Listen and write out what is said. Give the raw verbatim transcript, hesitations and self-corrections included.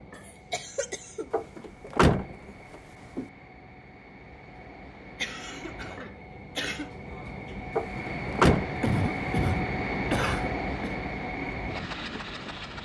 (no speech)